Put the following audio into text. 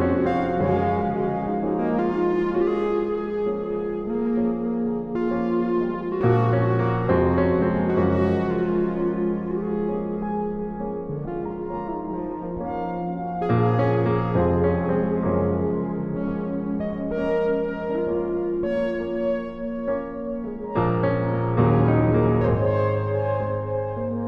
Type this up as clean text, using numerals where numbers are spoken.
(no speech)